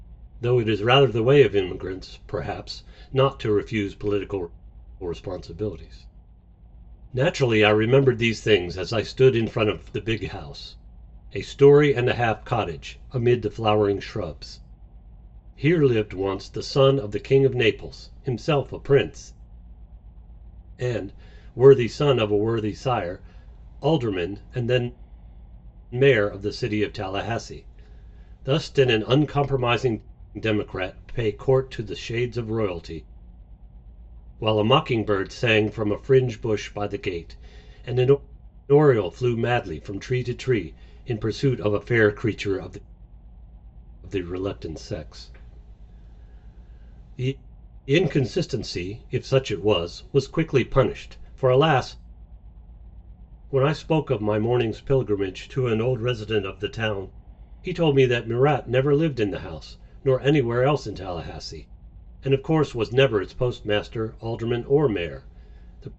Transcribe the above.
though it is rather the way of immigrants, perhaps, not to refuse political responsibilities. Naturally, I remembered these things as I stood in front of the big house, a 1.5-story cottage amid the flowering shrubs. Here lived once the son of the King of Naples, himself a prince, and, worthy son of a worthy sire, alderman and then mayor of the city of Tallahassee. Thus did an uncompromising Democrat pay court to the shades of royalty, while a mockingbird sang from a fringe bush by the gate, and an oriole flew madly from tree to tree in pursuit of a fair creature of the reluctant sex. The inconsistency, if such it was quickly punished, for alas, when I spoke of my morning's pilgrimage to an old resident of the town, he told me that Murat never lived in the house, nor anywhere else in Tallahassee, and of course was never its postmaster, alderman, or mayor. The